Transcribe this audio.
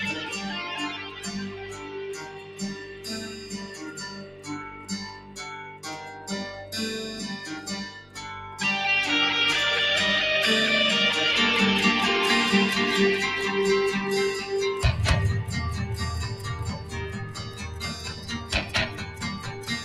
(no speech)